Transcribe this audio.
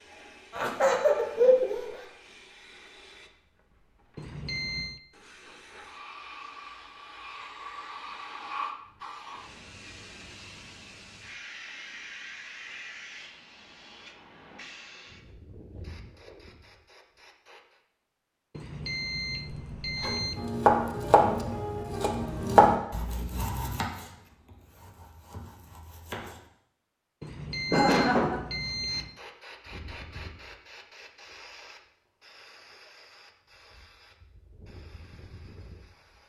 (no speech)